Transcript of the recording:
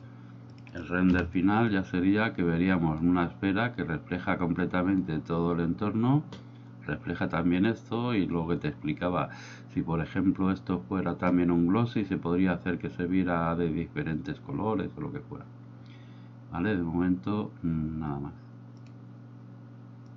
El render final ya sería que veríamos una esfera que refleja completamente todo el entorno, refleja también esto, y lo que te explicaba, si por ejemplo esto fuera también un glossy, se podría hacer que se viera de diferentes colores o lo que fuera. Vale, de momento nada más.